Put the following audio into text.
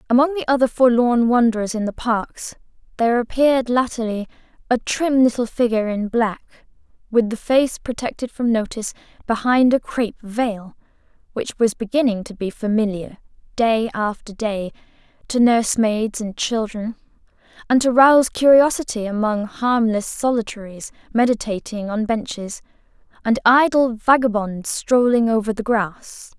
Among the other forlorn wanderers in the parks, there appeared latterly a trim little figure in black, with the face protected from notice behind a crape veil, which was beginning to be familiar, day after day, to nursemaids and children, and to rouse curiosity among harmless solitaries meditating on benches, and idle vagabonds strolling over the grass.